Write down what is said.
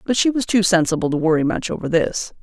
but she was too sensible to worry much over this.